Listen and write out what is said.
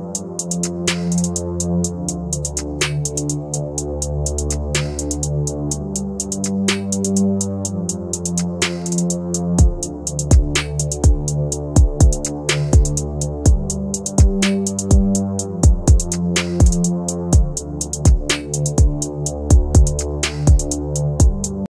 (no speech)